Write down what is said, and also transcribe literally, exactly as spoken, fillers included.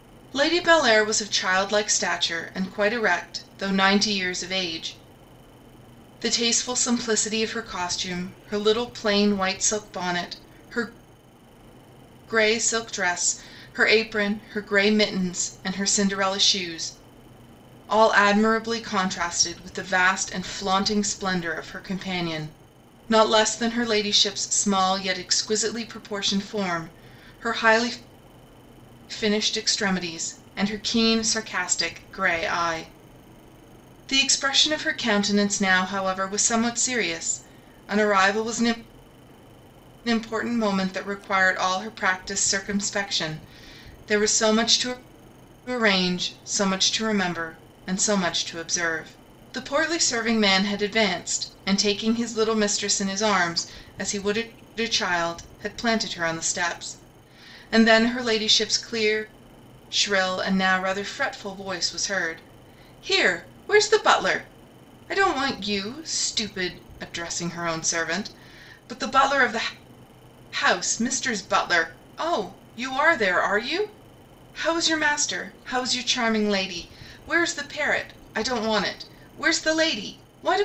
Lady Bellair was of childlike stature, and quite erect, though ninety years of age. The tasteful simplicity of her costume, her little plain white silk bonnet, her grey silk dress, her apron, her grey mittens, and her Cinderella shoes, all admirably contrasted with the vast and flaunting splendour of her companion, not less than her ladyship's small yet exquisitely proportioned form, her highly finished extremities, and her keen, sarcastic, grey eye. The expression of her countenance now, however, was somewhat serious. An arrival was an, an important moment that required all her practised circumspection. There was so much to arrange, so much to remember, and so much to observe. The portly serving man had advanced, and taking his little mistress in his arms, as he would a child, had planted her on the steps. And then her ladyship's clear, shrill, and now rather fretful voice was heard. "Here, where's the butler? I don't want you, stupid," addressing her own servant, "but the butler of the house, Mister's butler. Oh, you are there, are you? How is your master? How is your charming lady? Where's the parrot? I don't want it. Where's the lady?